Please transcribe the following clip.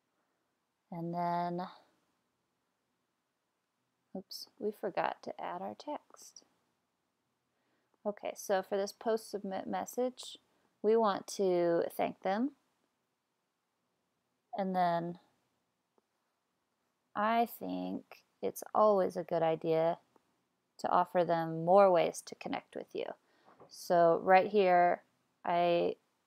And then, oops, we forgot to add our text. Okay, so for this post submit message, we want to thank them. And then I think it's always a good idea to offer them more ways to connect with you. So right here, I